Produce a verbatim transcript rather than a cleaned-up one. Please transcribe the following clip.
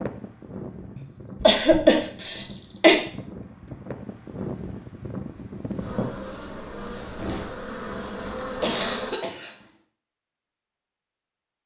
(no speech)